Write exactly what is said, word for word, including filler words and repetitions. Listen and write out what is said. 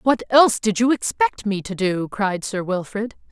"What else did you expect me to do?" cried Sir Wilfrid.